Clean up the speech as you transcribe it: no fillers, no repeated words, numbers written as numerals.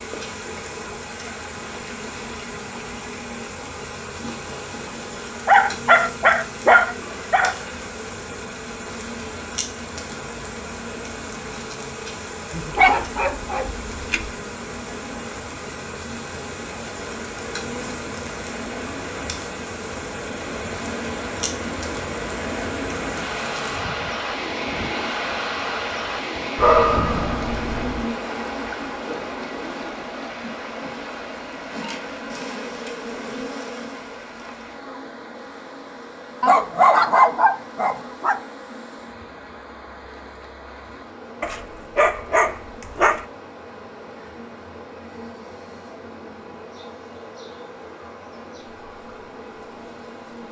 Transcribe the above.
(no speech)